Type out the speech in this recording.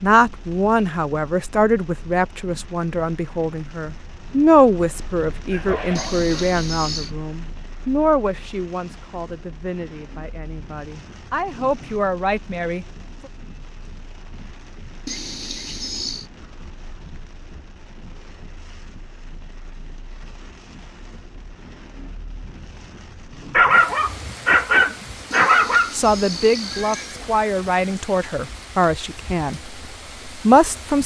Not one, however, started with rapturous wonder on beholding her. No whisper of eager inquiry ran round the room, nor was she once called a divinity by anybody. "I hope you are right, Mary." Saw the big, bluff squire riding toward her, far as she can. Must from